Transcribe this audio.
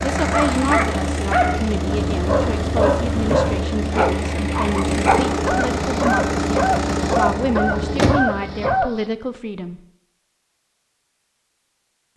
This occasion authorized the Audit Committee again to expose the administration's views and claiming complete political democracy while women were still denied their political freedom.